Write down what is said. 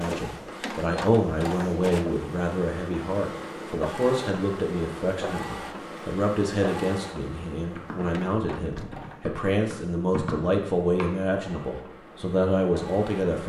but I own I went away with rather a heavy heart, for the horse had looked at me affectionately, had rubbed his head against me, and, when I mounted him, had pranced in the most delightful way imaginable, so that I was altogether